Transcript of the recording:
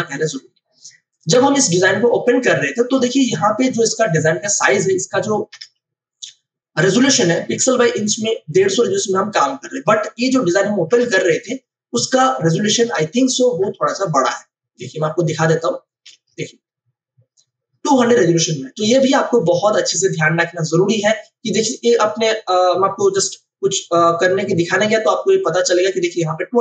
कहना जरूरी है। जब हम इस डिजाइन को ओपन कर रहे थे तो देखिए यहाँ पे जो इसका डिजाइन का साइज है, इसका जो रेजोल्यूशन है पिक्सल बाय इंच में 150 रेजोल्यूशन में हम काम कर रहे हैं, बट ये जो डिजाइन हम ओपन कर रहे थे उसका रेजोल्यूशन आई थिंक सो वो थोड़ा सा बड़ा है। देखिए मैं आपको दिखा देता हूँ, देखिए 200 रेजोल्यूशन में। तो ये भी आपको बहुत अच्छे से ध्यान रखना जरूरी है कि देखिए अपने मैं आपको जस्ट कुछ करने के दिखाने गया तो आपको ये पता चलेगा कि देखिए यहाँ पे